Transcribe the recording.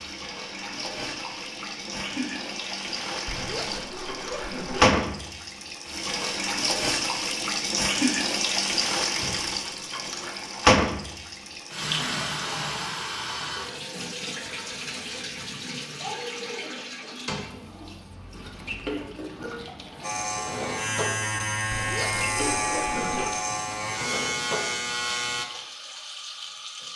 (no speech)